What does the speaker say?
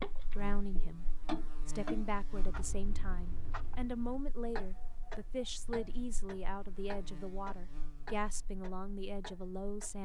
drowning him, stepping backward at the same time, and a moment later, the fish slid easily out of the edge of the water, gasping along the edge of a low sand